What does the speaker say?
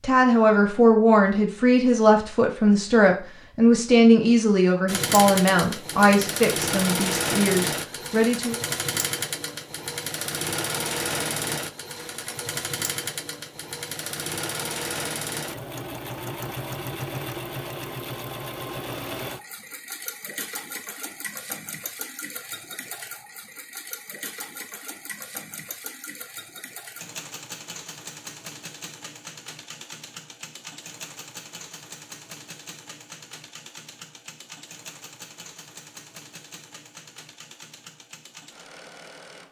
Tad, however, forewarned, had freed his left foot from the stirrup and was standing easily over his fallen mount, eyes fixed on the beast's ears, ready to...